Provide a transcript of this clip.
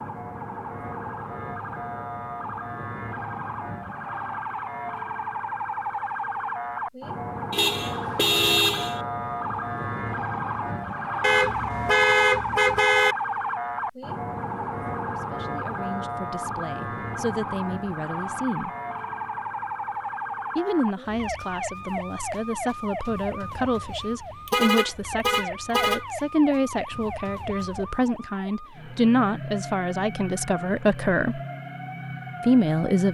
Specially arranged for display so that they may be readily seen. Even in the highest class of the mollusca, the cephalopoda or cuttlefishes, in which the sexes are separate, secondary sexual characters of the present kind do not, as far as I can discover, occur. Female is a